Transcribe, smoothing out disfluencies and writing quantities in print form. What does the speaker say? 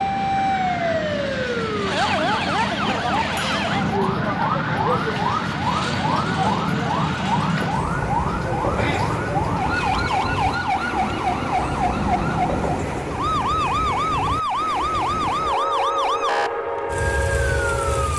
(no speech)